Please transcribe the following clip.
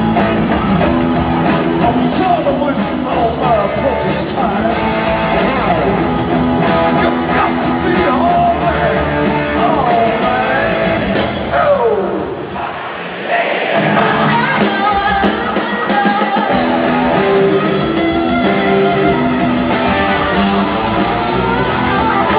(no speech)